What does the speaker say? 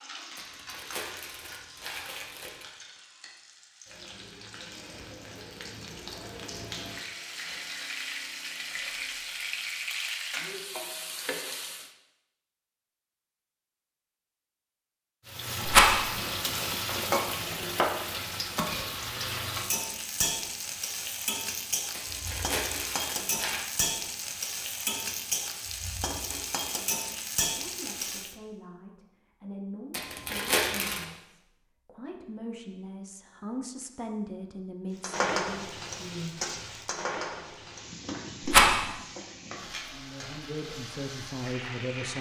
Motionless, hung suspended in the midst of the room. 135, whatever